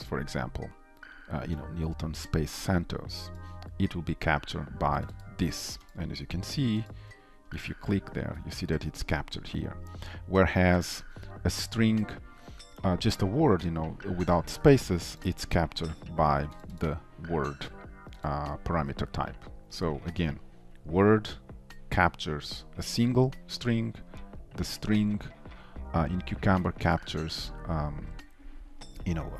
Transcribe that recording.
for example, Newton Space Centers, it will be captured by this. And as you can see, if you click there, you see that it's captured here. Whereas a string, just a word, without spaces, it's captured by the word parameter type. So again, word captures a single string, the string in Cucumber captures